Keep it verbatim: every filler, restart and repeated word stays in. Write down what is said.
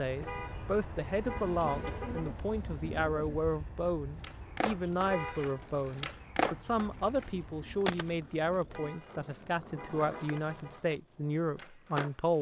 says, both the head of the lance and the point of the arrow were of bone, even knives were of bone, but some other people surely made the arrow points that are scattered throughout the United States and Europe, I am told.